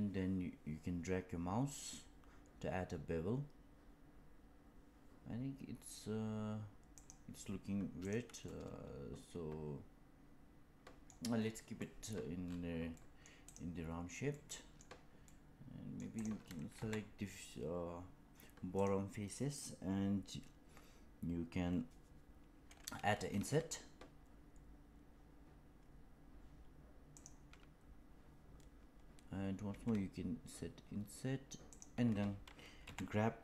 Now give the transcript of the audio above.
and then you can drag your mouse to add a bevel. I think it's looking weird, so let's keep it in the round shaped, and maybe you can select this bottom faces and you can add an insert. And once more you can set insert and then grab